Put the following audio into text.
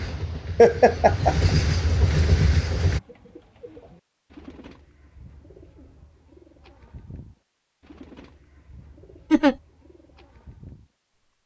(no speech)